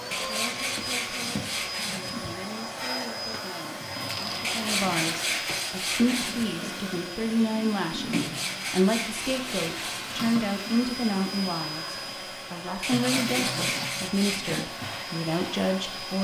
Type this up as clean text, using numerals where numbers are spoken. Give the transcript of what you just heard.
Bars of sneak fleas given 39 lashes, and like the scapegoat turned out into the mountain wilds, a rough and ready justice administered without judge or